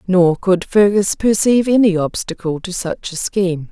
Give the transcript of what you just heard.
nor could Fergus perceive any obstacle to such a scheme.